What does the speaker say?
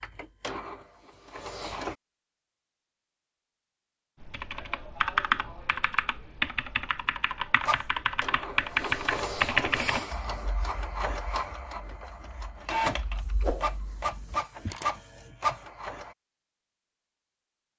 (no speech)